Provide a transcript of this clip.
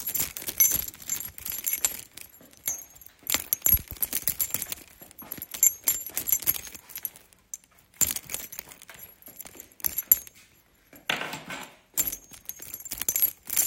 (no speech)